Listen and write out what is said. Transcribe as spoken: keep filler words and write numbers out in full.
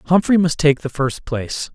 Humphrey must take the first place.